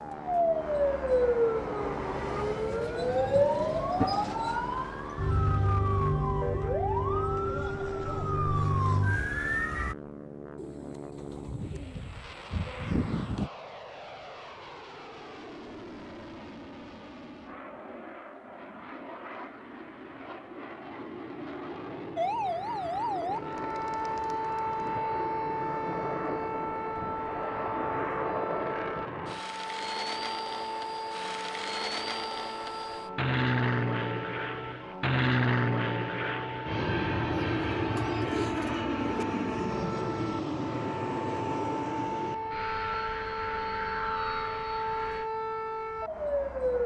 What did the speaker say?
(no speech)